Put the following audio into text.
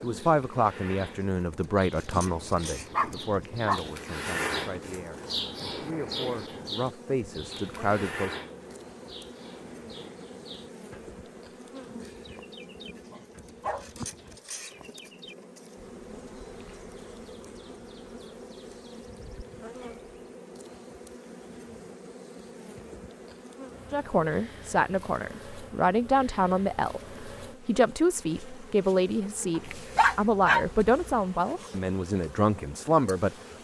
It was 5 o'clock in the afternoon of the bright autumnal Sunday, before a candle was sent out to bright the air. 3 or 4 rough faces stood crowded close. Jack Horner sat in a corner, riding downtown on the L. He jumped to his feet, gave a lady his seat. I'm a liar, but don't it sound well? The man was in a drunken slumber, but